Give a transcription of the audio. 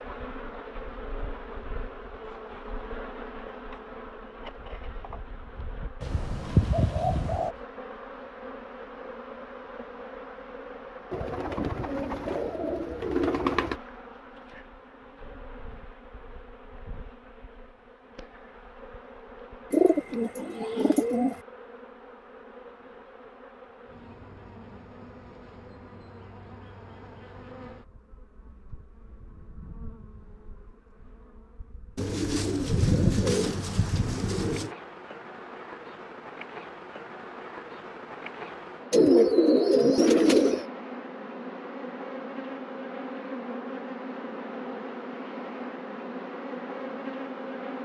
(no speech)